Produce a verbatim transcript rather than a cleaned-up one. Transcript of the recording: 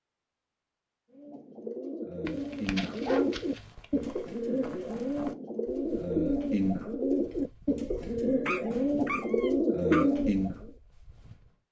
uh, enough, uh, enough, uh, enough.